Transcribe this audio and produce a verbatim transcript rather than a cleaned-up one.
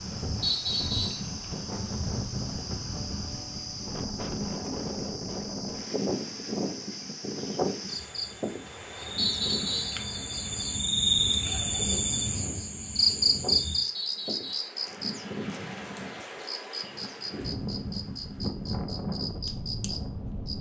(no speech)